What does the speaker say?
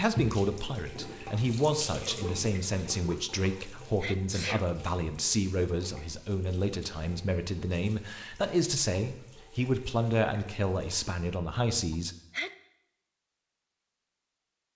has been called a pirate, and he was such in the same sense in which Drake, Hawkins and other valiant sea rovers of his own and later times merited the name. That is to say, he would plunder and kill a Spaniard on the high seas,